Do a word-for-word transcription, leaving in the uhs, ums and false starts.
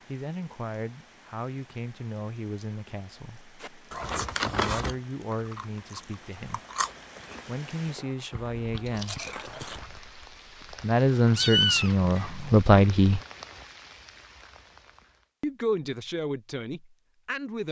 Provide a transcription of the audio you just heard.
He then inquired how you came to know he was in the castle, and whether you ordered me to speak to him. When can you see the Chevalier again?" "That is uncertain, signora," replied he. "You going to the Sherwood tourney, and with